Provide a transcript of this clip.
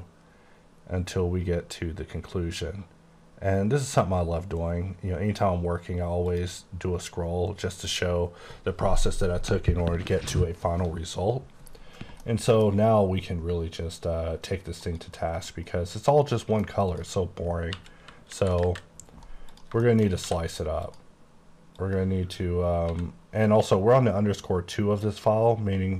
until we get to the conclusion. And this is something I love doing. You know, anytime I'm working, I always do a scroll just to show the process that I took in order to get to a final result. And so now we can really just take this thing to task, because it's all just one color. It's so boring. So we're going to need to slice it up. We're going to need to, and also we're on the _2 of this file, meaning